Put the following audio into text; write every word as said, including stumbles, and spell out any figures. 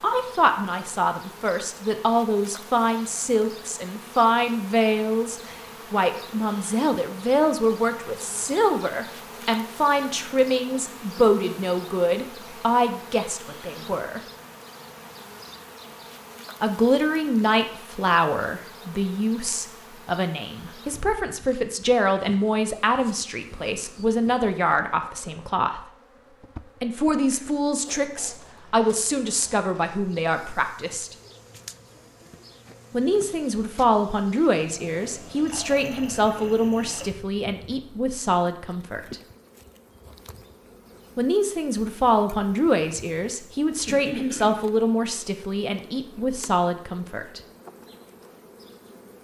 I thought when I saw them first that all those fine silks and fine veils, why, Mamselle, their veils were worked with silver, and fine trimmings boded no good. I guessed what they were. A glittering night flower, the use of a name. His preference for Fitzgerald and Moy's Adams Street place was another yard off the same cloth. And for these fools' tricks, I will soon discover by whom they are practiced. When these things would fall upon Drouet's ears, he would straighten himself a little more stiffly and eat with solid comfort. When these things would fall upon Drouet's ears, he would straighten himself a little more stiffly and eat with solid comfort.